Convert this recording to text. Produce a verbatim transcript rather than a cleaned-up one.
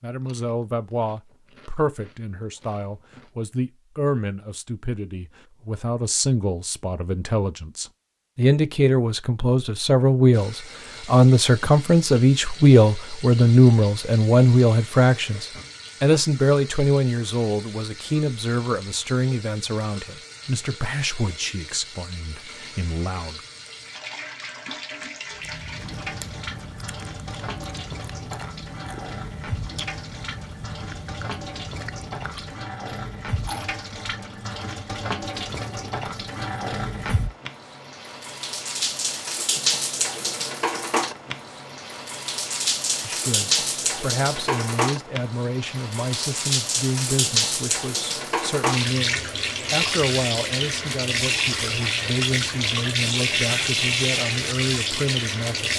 Mademoiselle Vaubois, perfect in her style, was the ermine of stupidity, without a single spot of intelligence. The indicator was composed of several wheels. On the circumference of each wheel were the numerals, and one wheel had fractions. Edison, barely twenty-one years old, was a keen observer of the stirring events around him. "Mister Bashwood," she exclaimed in loud perhaps in amazed admiration of my system of doing business, which was certainly new. After a while, Edison got a bookkeeper whose vagrancies made him look back with regret on the earlier primitive method.